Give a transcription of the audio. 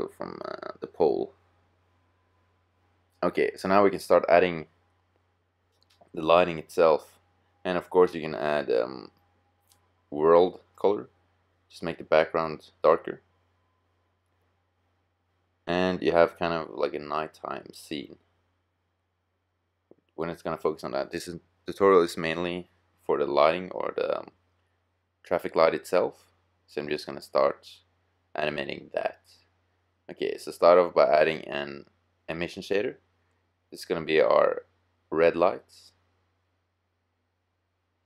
from the pole. Okay, so now we can start adding the lighting itself, and of course you can add world color, just make the background darker, and you have kind of like a nighttime scene when it's going to focus on that. This tutorial is mainly for the lighting or the traffic light itself, so I'm just going to start animating that. Okay, so start off by adding an emission shader. This is going to be our red lights.